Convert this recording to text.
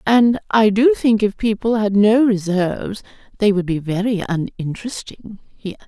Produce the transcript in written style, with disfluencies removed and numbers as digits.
And I do think if people had no reserves, they would be very uninteresting here.